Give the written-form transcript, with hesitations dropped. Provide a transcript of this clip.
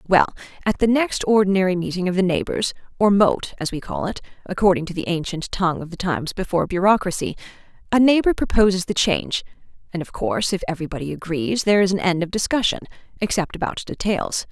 Well, at the next ordinary meeting of the neighbors, or mote as we call it, according to the ancient tongue of the times before bureaucracy, a neighbor proposes the change, and of course, if everybody agrees, there is an end of discussion, except about details.